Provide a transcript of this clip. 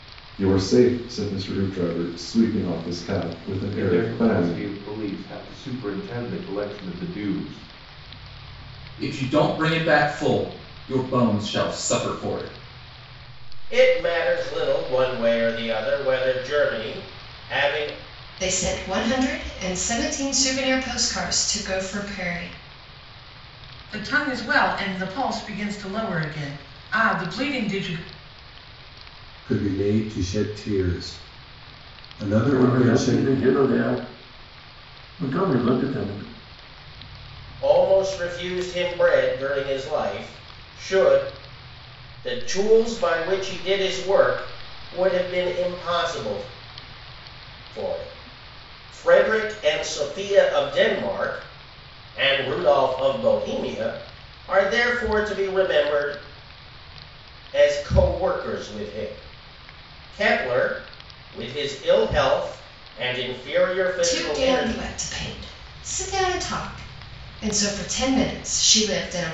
"You are safe," said Mr. Hoopdriver, sweeping off his cap with an air of planning. The police have to superintend the collection of the dues. "If you don't bring it back full, your bones shall suffer for it." It matters little one way or the other whether Germany, having... They sent 117 souvenir postcards to Gopher Prairie. The tongue is well, and the pulse begins to lower again. Ah, the bleeding could be made to shed tears. Another invention. Montgomery looked at them. Almost refused him bread during his life. Should the tools by which he did his work would have been impossible for him. Frederick and Sophia of Denmark and Rudolph of Bohemia are therefore to be remembered as co-workers with him. Kepler, with his ill health and inferior physical energy... Too damned wet to paint. Sit down and talk. And so for 10 minutes, she lived in a